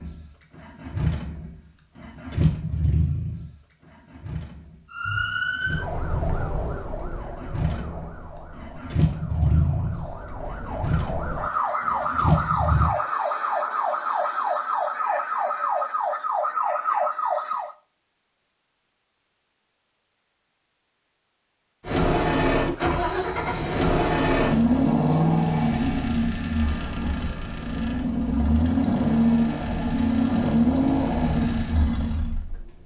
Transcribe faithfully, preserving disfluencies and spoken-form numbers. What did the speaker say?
(no speech)